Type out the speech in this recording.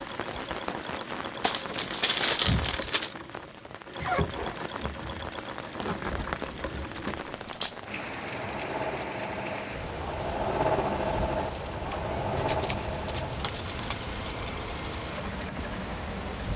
(no speech)